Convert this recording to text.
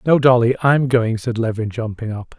"No, Dolly, I'm going," said Levin, jumping up.